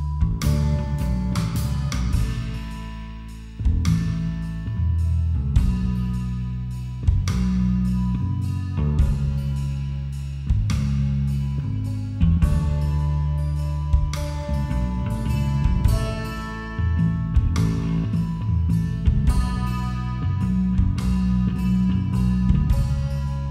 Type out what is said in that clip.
(no speech)